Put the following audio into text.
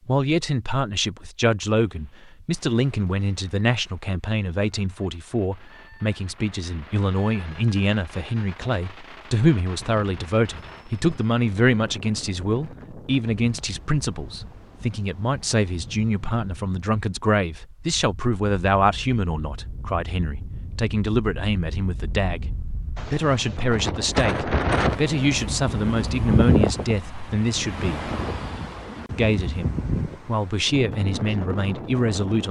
While yet in partnership with Judge Logan, Mr. Lincoln went into the national campaign of 1844, making speeches in Illinois and Indiana for Henry Clay, to whom he was thoroughly devoted. He took the money very much against his will, even against his principles, thinking it might save his junior partner from the drunkard's grave. "This shall prove whether thou art human or not," cried Henry, taking deliberate aim at him with the dag. "Better I should perish at the stake. Better you should suffer the most ignominious death than this should be." Gazed at him, while Bouchier and his men remained irresolute